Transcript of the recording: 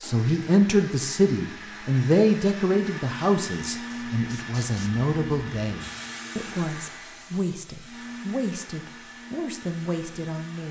So he entered the city, and they decorated the houses, and it was a notable day. It was wasted, worse than wasted on me.